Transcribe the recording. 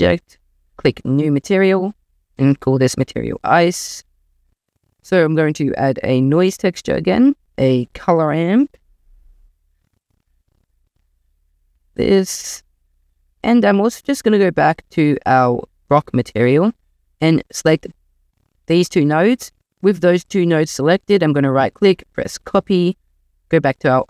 object, click new material, and call this material ice. So I'm going to add a noise texture again, a color amp, this, and I'm also just going to go back to our rock material and select these two nodes. With those two nodes selected, I'm going to right click, press copy, go back to our